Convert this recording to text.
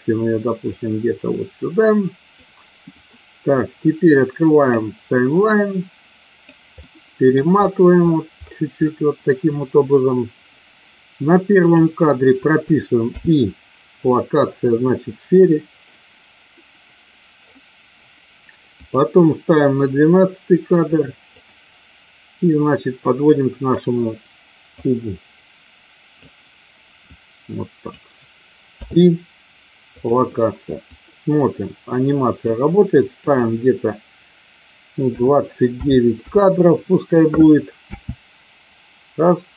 ее, допустим, где-то вот сюда. Так, теперь открываем таймлайн, перематываем вот чуть-чуть вот таким вот образом. На первом кадре прописываем и локация, значит, в сфере. Потом ставим на 12 кадр и, значит, подводим к нашему кубу. Вот так. И локация. Смотрим, анимация работает. Ставим где-то 29 кадров, пускай будет. Раз.